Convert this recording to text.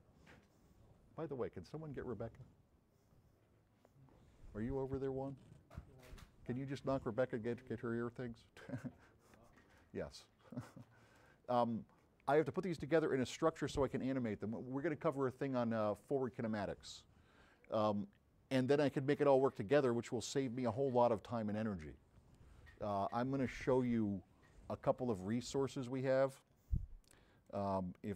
By the way, can someone get Rebecca? Are you over there, Juan? Can you just knock Rebecca, get her ear things? Yes. I have to put these together in a structure so I can animate them. We're going to cover a thing on forward kinematics. And then I can make it all work together, which will save me a whole lot of time and energy. I'm going to show you a couple of resources we have.